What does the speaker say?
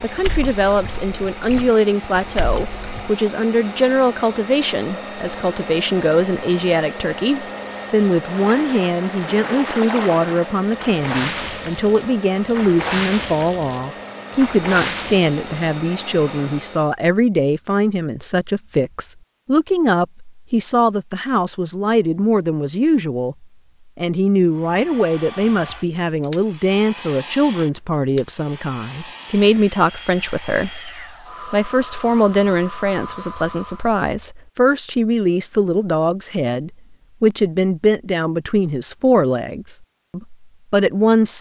The country develops into an undulating plateau, which is under general cultivation, as cultivation goes in Asiatic Turkey. Then with one hand he gently threw the water upon the candy until it began to loosen and fall off. He could not stand it to have these children he saw every day find him in such a fix. Looking up, he saw that the house was lighted more than was usual, and he knew right away that they must be having a little dance or a children's party of some kind. He made me talk French with her. My first formal dinner in France was a pleasant surprise. First he released the little dog's head, which had been bent down between his forelegs, but at one